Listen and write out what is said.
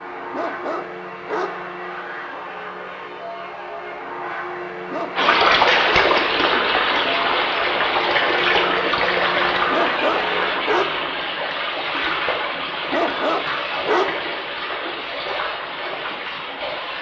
(no speech)